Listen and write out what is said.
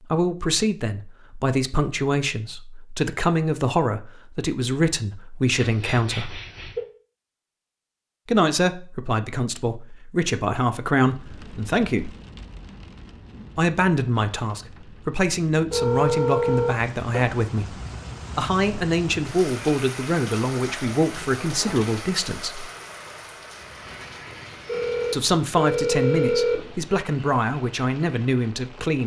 I will proceed then, by these punctuations, to the coming of the horror that it was written we should encounter. "Good night, sir," replied the constable, richer by £0.50, "and thank you." I abandoned my task, replacing notes and writing block in the bag that I had with me. A high and ancient wall bordered the road along which we walked for a considerable distance. Of some 5 to 10 minutes, his blackened briar, which I never knew him to clean